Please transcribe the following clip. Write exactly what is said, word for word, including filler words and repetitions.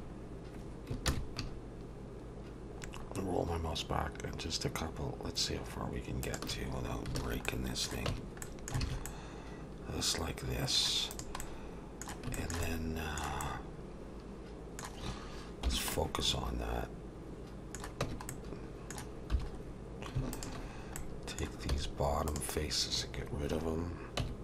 Roll my mouse back and just a couple. Let's see how far we can get to without breaking this thing. Just like this. And then uh, let's focus on that. Take these bottom faces and get rid of them.